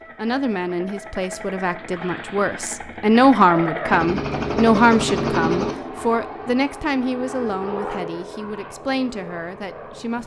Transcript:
Another man in his place would have acted much worse, and no harm should come, for the next time he was alone with Hetty, he would explain to her that she must